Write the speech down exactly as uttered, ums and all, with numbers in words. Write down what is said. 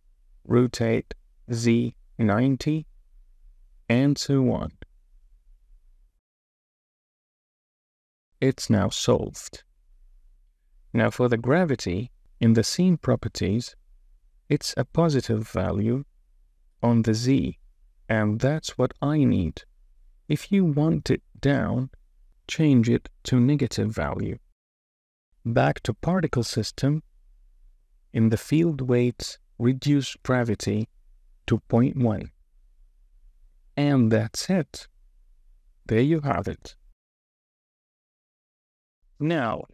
rotate Z ninety, and so on. It's now solved. Now for the gravity, in the scene properties, it's a positive value on the Z, and that's what I need. If you want it down, change it to negative value. Back to particle system, in the field weights, reduce gravity to zero point one. And that's it. There you have it. Now,